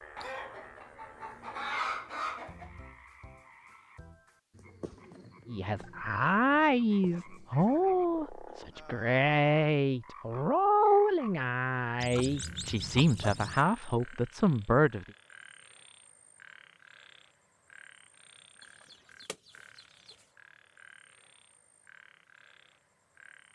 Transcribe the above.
He has eyes. Oh, such great rolling eyes. She seemed to have a half hope that some bird of the...